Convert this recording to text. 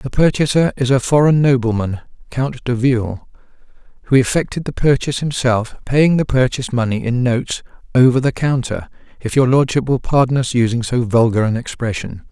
The purchaser is a foreign nobleman, Count de Ville, who effected the purchase himself, paying the purchase money in notes over the counter, if your lordship will pardon us using so vulgar an expression.